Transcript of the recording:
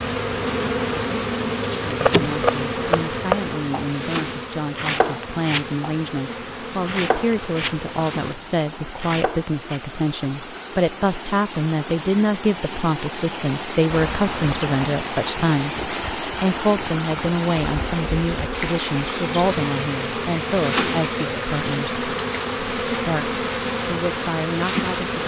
moved silently in advance of John Foster's plans and arrangements, while he appeared to listen to all that was said with quiet businesslike attention. But it thus happened that they did not give the prompt assistance they were accustomed to render at such times, and Coulson had been away on some of the new expeditions revolving on him and Philip as future partners. Dark, the wood fire not gathered together